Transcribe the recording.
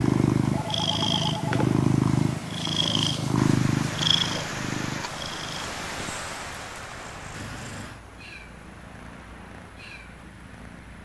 (no speech)